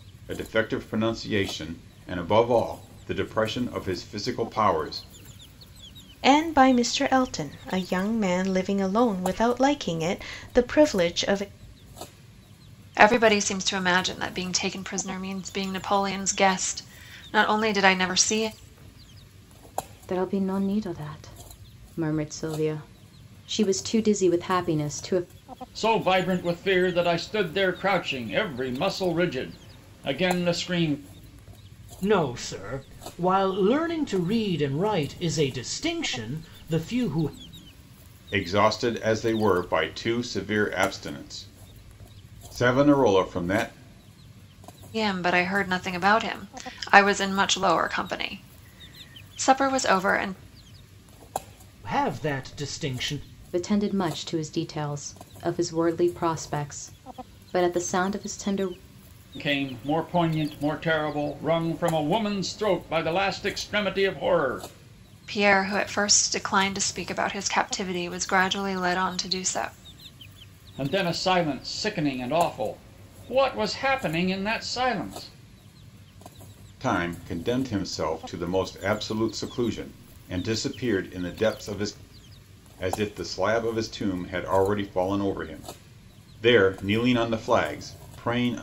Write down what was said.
a defective pronunciation, and above all, the depression of his physical powers. And by Mr. Elton, a young man living alone without liking it, the privilege of it. Everybody seems to imagine that being taken prisoner means being Napoleon's guest. Not only did I never see it. There'll be no need of that, murmured Sylvia. She was too dizzy with happiness to so vibrant with fear that I stood there crouching, every muscle rigid. Again the scream. No, sir. While learning to read and write is a distinction, the few who... Exhausted as they were by too severe abstinence. Savonarola from that... but I heard nothing about him. I was in much lower company. Supper was over and... Have that distinction. Attended much to his details, of his worldly prospects, but at the sound of his tender... came, more poignant, more terrible, wrung from a woman's throat by the last extremity of horror. Pierre, who at first declined to speak about his captivity, was gradually led on to do so. And then a silence, sickening and awful. What was happening in that silence? Time condemned himself to the most absolute seclusion, and disappeared in the depths of his... as if the slab of his tomb had already fallen over him. There, kneeling on the flags, praying